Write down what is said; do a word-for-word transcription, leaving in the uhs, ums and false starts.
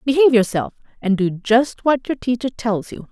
Behave yourself and do just what your teacher tells you.